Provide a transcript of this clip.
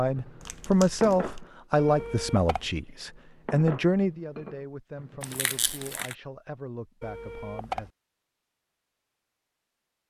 For myself, I like the smell of cheese, and the journey the other day with them from Liverpool I shall ever look back upon as